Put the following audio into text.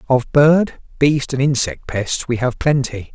Of bird, beast and insect pests we have plenty.